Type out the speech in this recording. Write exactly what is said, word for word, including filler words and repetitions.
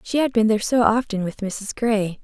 She had been there so often with Missus Gray.